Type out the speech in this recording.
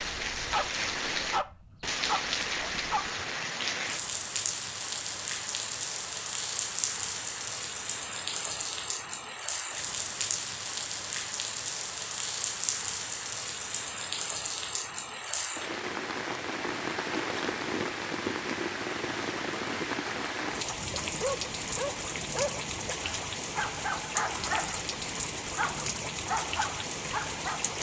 (no speech)